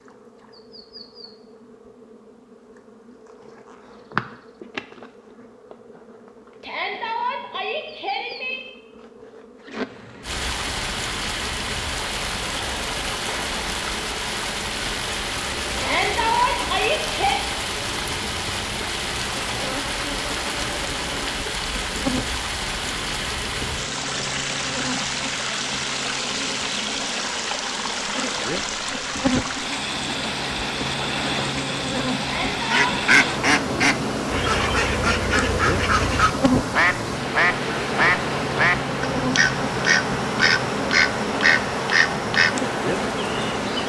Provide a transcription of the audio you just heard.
$10? Are you kidding me? $10? Are you kidding?